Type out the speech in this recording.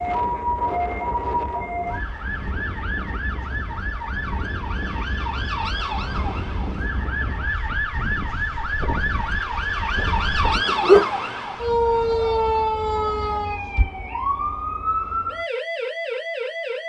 (no speech)